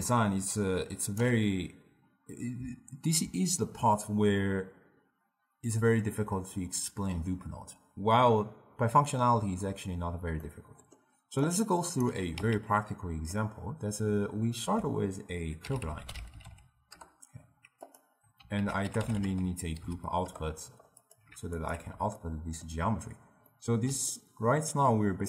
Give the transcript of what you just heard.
design, it's a very, this is the part where it's very difficult to explain loop node, while by functionality is actually not very difficult. So let's go through a very practical example. We start with a curve line. Okay. And I definitely need a group output so that I can output this geometry. So this right now we're basically